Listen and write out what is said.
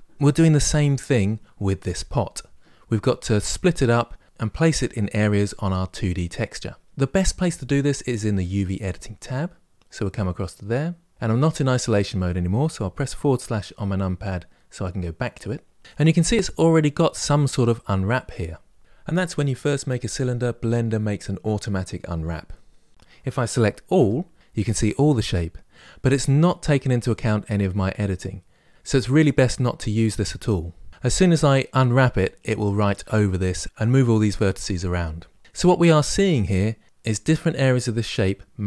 We're doing the same thing with this pot. We've got to split it up and place it in areas on our 2D texture. The best place to do this is in the UV editing tab. So we'll come across to there, and I'm not in isolation mode anymore, so I'll press / on my numpad so I can go back to it. And you can see it's already got some sort of unwrap here. And that's when you first make a cylinder, Blender makes an automatic unwrap. If I select all, you can see all the shape, but it's not taken into account any of my editing. So it's really best not to use this at all. As soon as I unwrap it, it will write over this and move all these vertices around. So what we are seeing here is different areas of the shape